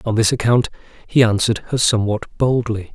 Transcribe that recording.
On this account, he answered her somewhat boldly.